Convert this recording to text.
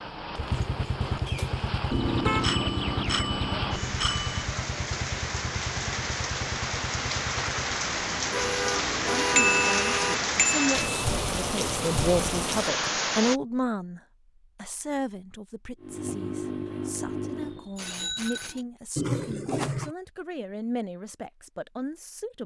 The watery puddle, an old man, a servant of the princesses, sat in a corner knitting a stocking. Excellent career in many respects, but unsuitable